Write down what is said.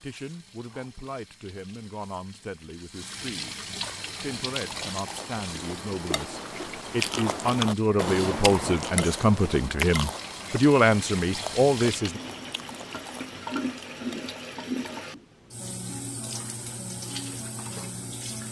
Titian would have been polite to him and gone on steadily with his creed. Tintoret cannot stand the ignobleness. It is unendurably repulsive and discomforting to him. But you will answer me, all this is...